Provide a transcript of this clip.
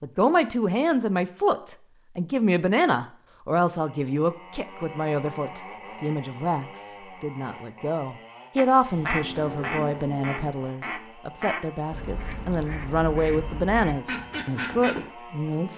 Let go my 2 hands and my foot, and give me a banana, or else I'll give you a kick with my other foot." The image of wax did not let go. He had often pushed over boy banana peddlers, upset their baskets, and then run away with the bananas. His foot remained